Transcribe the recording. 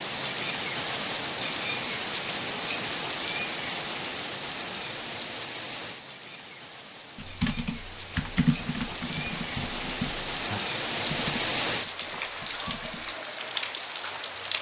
(no speech)